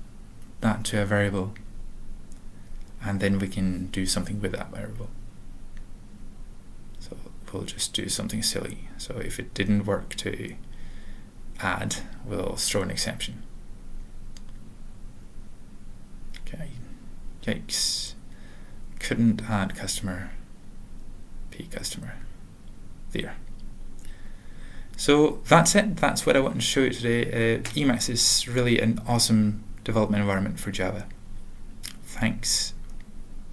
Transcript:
that to a variable, and then we can do something with that variable. So we'll just do something silly. So if it didn't work to add, we'll throw an exception. Okay, yikes. Couldn't add customer, P customer, there. So that's it, that's what I wanted to show you today. Emacs is really an awesome development environment for Java. Thanks.